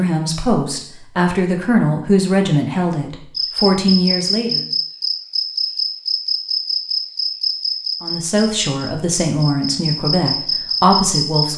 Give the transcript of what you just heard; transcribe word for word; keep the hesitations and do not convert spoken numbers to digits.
Abraham's post after the colonel whose regiment held it. Fourteen years later, on the south shore of the Saint Lawrence near Quebec, opposite Wolfe's